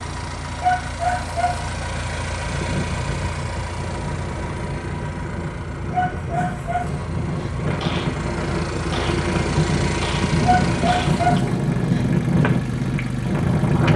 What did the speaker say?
(no speech)